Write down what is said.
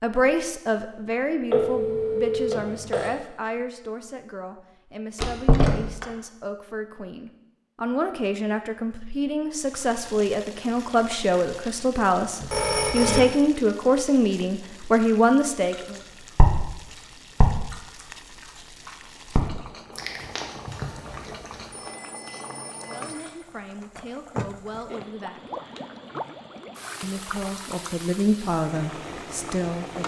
A brace of very beautiful bitches are Mr. F. Ayer's Dorset Girl and Miss W. Easton's Oakford Queen. On one occasion, after competing successfully at the Kennel Club show at the Crystal Palace, he was taken to a coursing meeting where he won the stake. Well-knit frame with tail curled well over the back. In the top of the living powder, still